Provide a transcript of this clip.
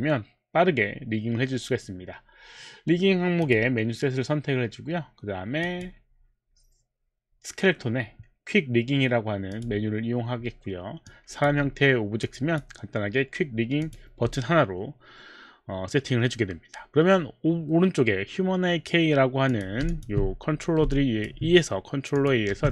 면 빠르게 리깅을 해줄 수가 있습니다. 리깅 항목에 메뉴셋을 선택을 해주고요. 그 다음에 스켈레톤에 퀵 리깅이라고 하는 메뉴를 이용하겠고요. 사람 형태의 오브젝트면 간단하게 퀵 리깅 버튼 하나로 세팅을 해주게 됩니다. 그러면 오른쪽에 휴먼 AK라고 하는 요 컨트롤러에 의해서